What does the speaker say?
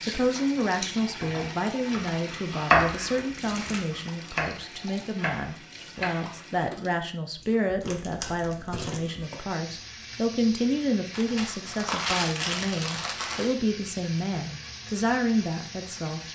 supposing the rational spirit vitally united to a body of a certain conformation of parts to make a man, whilst that rational spirit, with that vital conformation of parts, though continued in the fleeting successive body, remained, it will be the same man, desiring that self